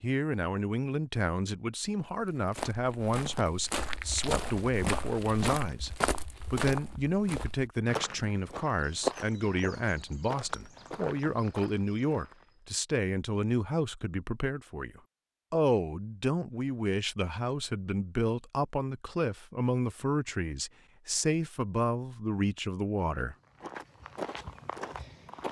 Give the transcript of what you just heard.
Here in our New England towns, it would seem hard enough to have one's house swept away before one's eyes. But then, you know, you could take the next train of cars and go to your aunt in Boston or your uncle in New York to stay until a new house could be prepared for you. Oh, don't we wish the house had been built up on the cliff among the fir trees, safe above the reach of the water.